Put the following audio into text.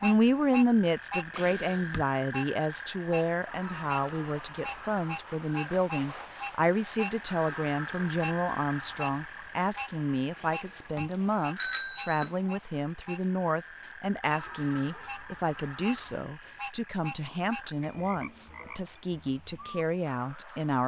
When we were in the midst of great anxiety as to where and how we were to get funds for the new building, I received a telegram from General Armstrong asking me if I could spend a month traveling with him through the North and asking me, if I could do so, to come to Hampton at once, Tuskegee, to carry out in our